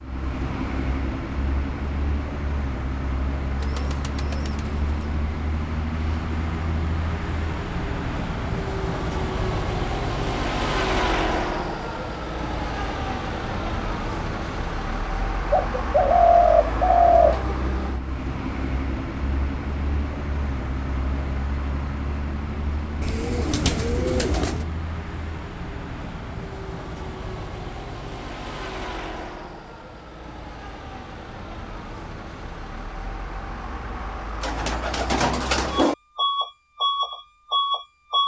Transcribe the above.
(no speech)